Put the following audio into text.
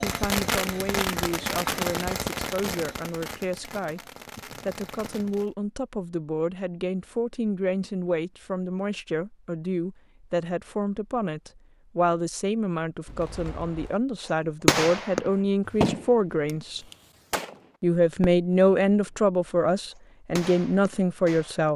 Tiny Tom weighing geese after a night's exposure under a clear sky, that the cotton wool on top of the board had gained 14 grains in weight from the moisture or dew that had formed upon it, while the same amount of cotton on the underside of the board had only increased 4 grains. You have made no end of trouble for us, and gained nothing for yourself.